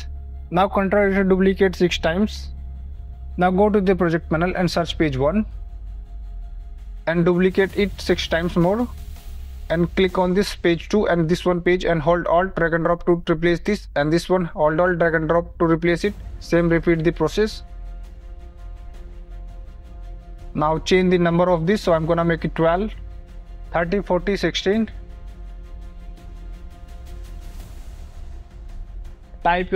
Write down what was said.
Now Ctrl to duplicate 6 times. Now go to the project panel and search page 1 and duplicate it 6 times more, and click on this page 2 and this one page and hold Alt drag and drop to replace this, and this one hold Alt drag and drop to replace it. Same repeat the process. Now change the number of this, so I'm gonna make it 12, 30, 40, 16. Type